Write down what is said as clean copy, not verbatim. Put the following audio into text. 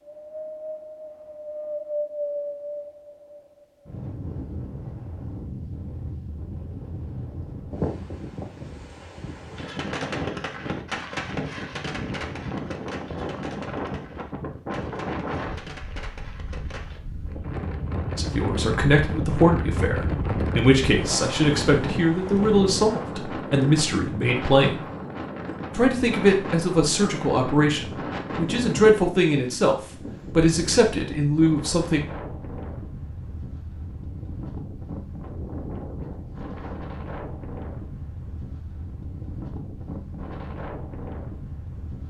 Viewers are connected with the Hornby affair, in which case I should expect to hear that the riddle is solved and the mystery made plain. Try to think of it as of a surgical operation, which is a dreadful thing in itself, but is accepted in lieu of something.